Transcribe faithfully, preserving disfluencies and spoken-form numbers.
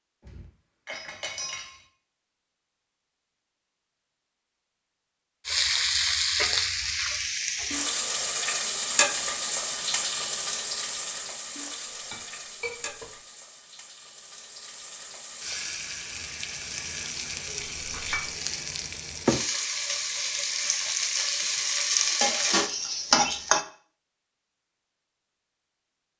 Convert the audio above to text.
(no speech)